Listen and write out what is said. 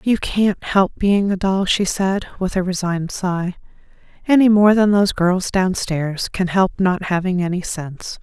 "You can't help being a doll," she said, with a resigned sigh, "any more than those girls downstairs can help not having any sense."